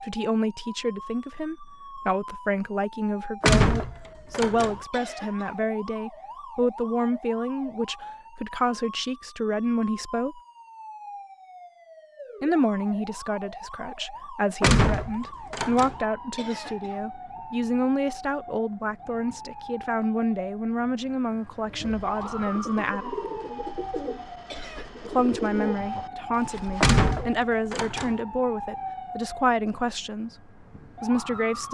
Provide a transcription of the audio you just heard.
Should he only teach her to think of him? Not with the frank liking of her girlhood, so well expressed to him that very day, but with the warm feeling which could cause her cheeks to redden when he spoke? In the morning he discarded his crutch, as he had threatened, and walked out to the studio, using only a stout old blackthorn stick he had found one day when rummaging among a collection of odds and ends in the attic. It clung to my memory, it haunted me, and ever as it returned it bore with it the disquieting questions. Was Mr. Graves